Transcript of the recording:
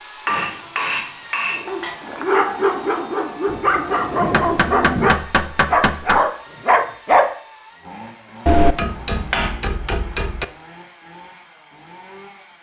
(no speech)